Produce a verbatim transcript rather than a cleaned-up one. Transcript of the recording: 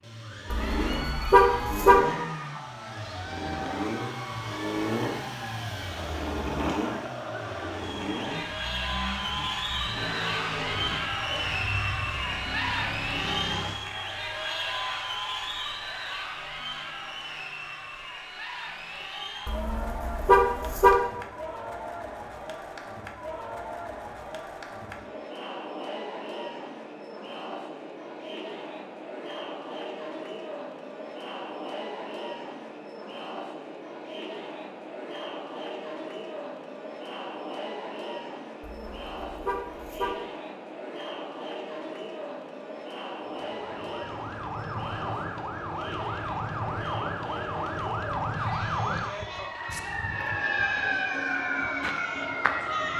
(no speech)